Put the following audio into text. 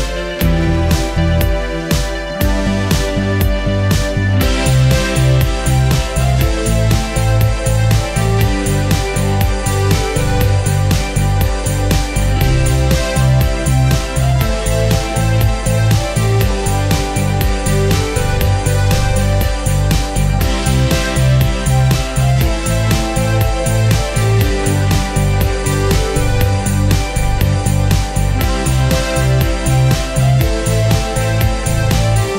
(no speech)